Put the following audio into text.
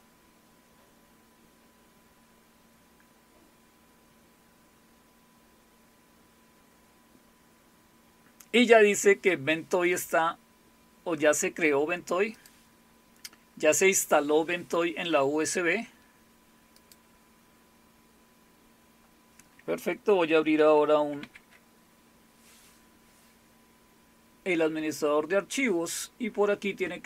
Y ya dice que Ventoy está, o ya se creó Ventoy, ya se instaló Ventoy en la USB. Perfecto, voy a abrir ahora el administrador de archivos y por aquí tiene